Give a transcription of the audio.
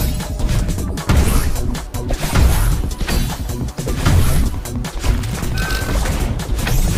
(no speech)